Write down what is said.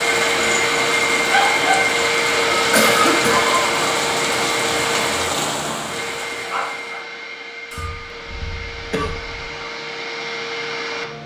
(no speech)